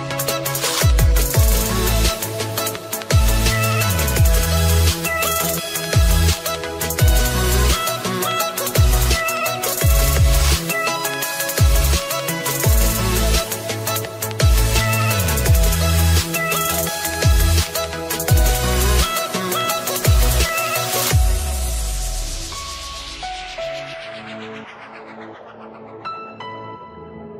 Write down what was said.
(no speech)